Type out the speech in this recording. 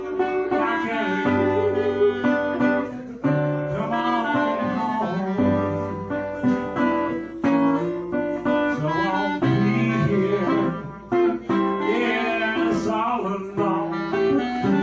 (no speech)